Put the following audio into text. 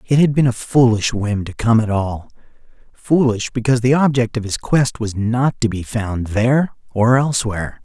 It had been a foolish whim to come at all. Foolish because the object of his quest was not to be found there or elsewhere.